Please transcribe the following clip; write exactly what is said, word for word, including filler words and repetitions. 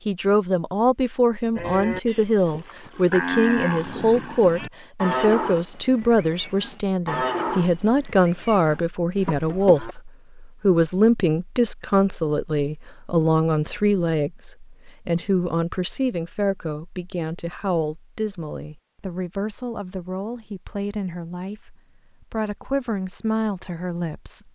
He drove them all before him on to the hill, where the king and his whole court and Ferko's two brothers were standing. He had not gone far before he met a wolf, who was limping disconsolately along on three legs, and who, on perceiving Ferko, began to howl dismally. The reversal of the role he played in her life brought a quivering smile to her lips.